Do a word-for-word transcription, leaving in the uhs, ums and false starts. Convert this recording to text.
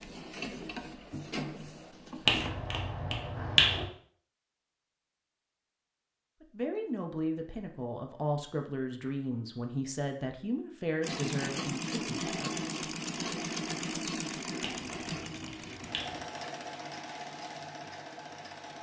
Very nobly the pinnacle of all Scribbler's dreams when he said that human affairs deserve